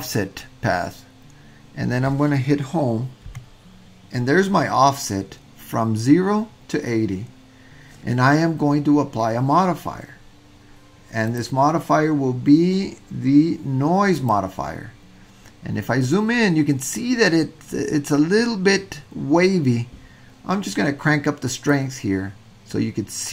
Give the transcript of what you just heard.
offset path. And then I'm going to hit home. And there's my offset from 0 to 80. And I am going to apply a modifier. And this modifier will be the noise modifier. And if I zoom in, you can see that it's a little bit wavy. I'm just going to crank up the strength here so you can see